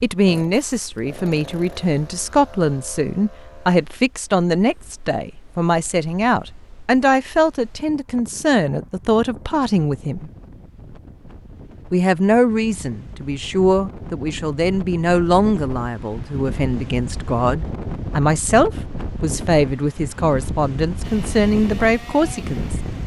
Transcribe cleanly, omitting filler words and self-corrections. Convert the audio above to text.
It being necessary for me to return to Scotland soon, I had fixed on the next day for my setting out, and I felt a tender concern at the thought of parting with him. We have no reason to be sure that we shall then be no longer liable to offend against God. I myself was favoured with his correspondence concerning the brave Corsicans,